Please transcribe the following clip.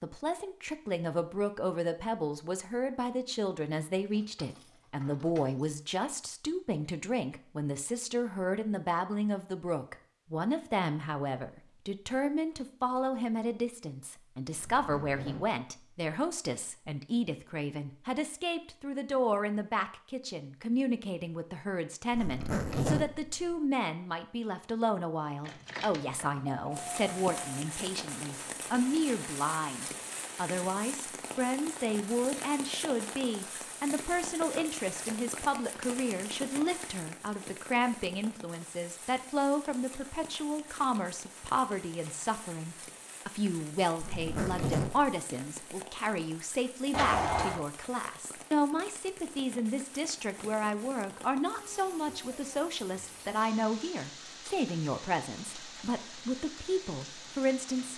The pleasant trickling of a brook over the pebbles was heard by the children as they reached it, and the boy was just stooping to drink when the sister heard in the babbling of the brook. One of them, however, determined to follow him at a distance and discover where he went. Their hostess and Edith Craven had escaped through the door in the back kitchen, communicating with the herd's tenement, so that the two men might be left alone a while. "Oh, yes, I know," said Wharton impatiently. "A mere blind. Otherwise, friends they would and should be, and the personal interest in his public career should lift her out of the cramping influences that flow from the perpetual commerce of poverty and suffering. A few well-paid London artisans will carry you safely back to your class. No, my sympathies in this district where I work are not so much with the socialists that I know here, saving your presence, but with the people. For instance,